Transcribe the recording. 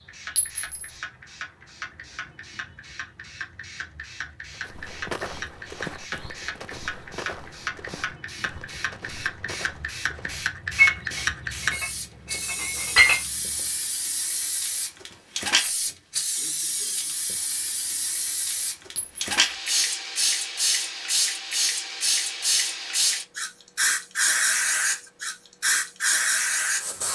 (no speech)